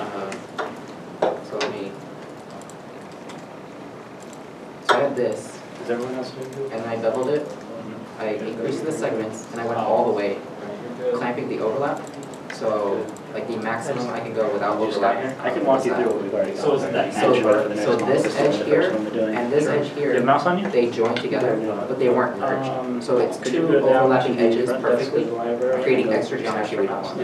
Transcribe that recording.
So I had this. Does everyone else do? And I doubled it. I increased the segments, and I went all the way, clamping the overlap. So, like the maximum I can go without overlap. I can walk you through what we've already got. So isn't that so this edge here and this edge here, mouse on you? They joined together, but they weren't merged. So it's two overlapping edges perfectly, creating extra geometry we don't want.